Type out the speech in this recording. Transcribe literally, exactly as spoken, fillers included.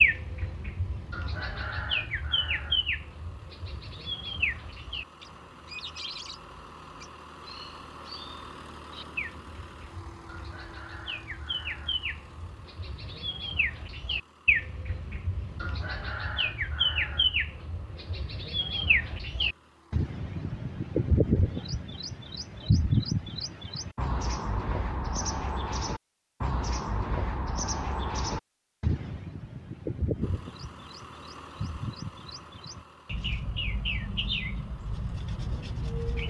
(no speech)